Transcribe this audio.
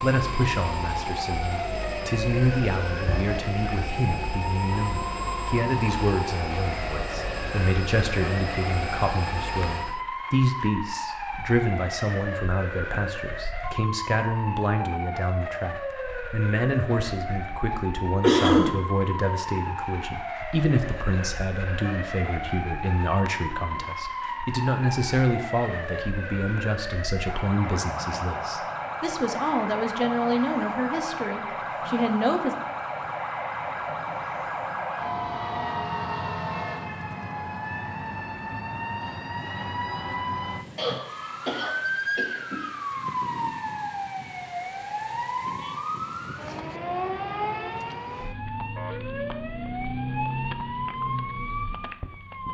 Let us push on, Master Simeon, 'tis near the hour that we are to meet with him whom we know." He added these words in a low voice, then made a gesture indicating the Copmanhurst road. These beasts, driven by some one from out of their pastures, came scattering blindly adown the track, and men and horses moved quickly to one side to avoid a devastating collision. Even if the prince had unduly favored Hubert in the archery contest, it did not necessarily follow that he would be unjust in such a plain business as this. This was all that was generally known of her history. She had no